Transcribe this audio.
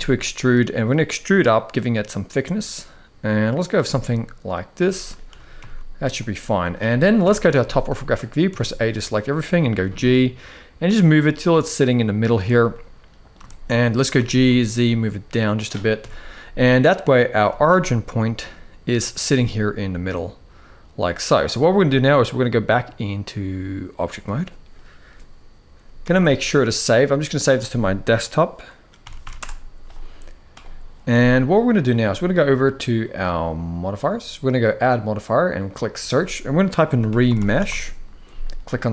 to extrude, and we're going to extrude up, giving it some thickness. And let's go with something like this. That should be fine. And then let's go to our top orthographic view, press A to select everything and go G, and just move it till it's sitting in the middle here. And let's go G, Z, move it down just a bit. And that way our origin point is sitting here in the middle, like so. So what we're going to do now is we're going to go back into object mode. Going to make sure to save. I'm just going to save this to my desktop. And what we're going to do now is we're going to go over to our modifiers. We're going to go add modifier and click search. And we're going to type in remesh. Click on